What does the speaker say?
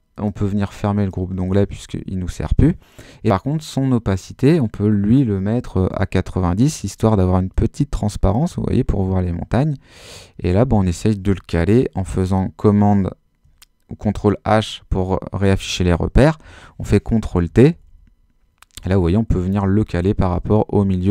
on peut venir fermer le groupe d'onglets puisqu'il ne nous sert plus. Et par contre, son opacité, on peut lui le mettre à 90, histoire d'avoir une petite transparence, vous voyez, pour voir les montagnes. Et là, on essaye de le caler en faisant commande ou CTRL H pour réafficher les repères. On fait CTRL T. Et là, vous voyez, on peut venir le caler par rapport au milieu